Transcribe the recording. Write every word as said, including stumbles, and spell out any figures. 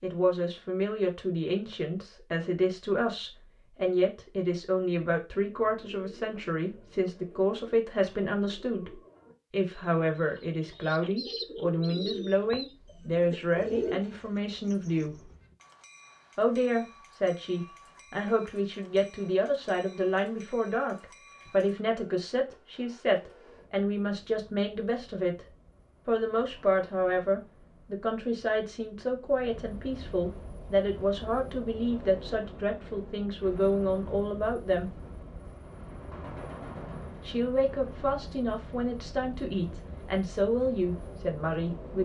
It was as familiar to the ancients as it is to us, and yet it is only about three quarters of a century since the cause of it has been understood. If, however, it is cloudy or the wind is blowing, there is rarely any formation of dew. "Oh dear," said she, "I hoped we should get to the other side of the line before dark, but if Netteke's set, she's set, and we must just make the best of it." For the most part, however, the countryside seemed so quiet and peaceful that it was hard to believe that such dreadful things were going on all about them. "She'll wake up fast enough when it's time to eat, and so will you," said Marie, with